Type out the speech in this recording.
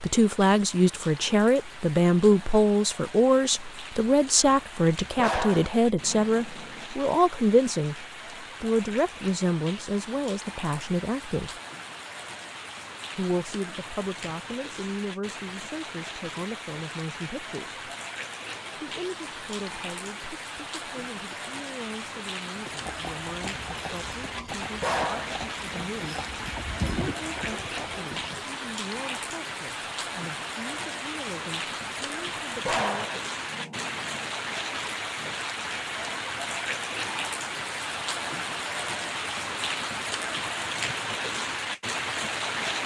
the 2 flags used for a chariot, the bamboo poles for oars, the red sack for a decapitated head, etc., were all convincing through a direct resemblance as well as the passionate acting. You will see that the public documents and university researchers take on the form of motion pictures. The image of Toto Tiger puts discipline into the inner lines of the imagination of the mind of sculptors, painters, architects, and movies, and working as property, even beyond culture, and the themes of realism turns to the power.